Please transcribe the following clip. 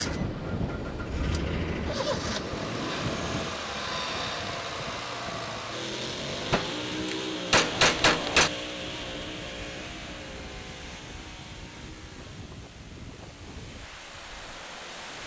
(no speech)